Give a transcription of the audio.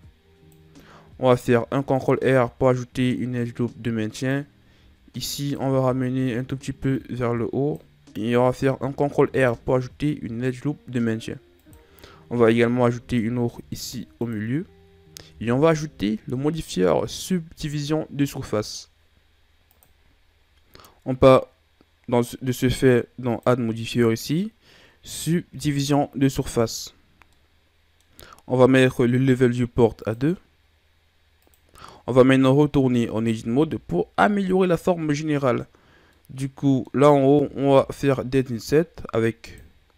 On va faire un CTRL R pour ajouter une edge loop de maintien. Ici, on va ramener un tout petit peu vers le haut. Et on va faire un CTRL R pour ajouter une edge loop de maintien. On va également ajouter une autre ici au milieu. Et on va ajouter le modifier subdivision de surface. On part de ce fait dans Add Modifier ici. Subdivision de surface. On va mettre le level viewport à 2. On va maintenant retourner en Edit Mode pour améliorer la forme générale. Du coup, là en haut, on va faire Dead Inset avec